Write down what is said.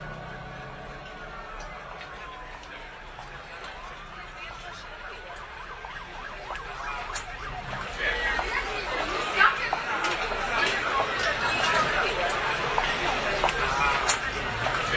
(no speech)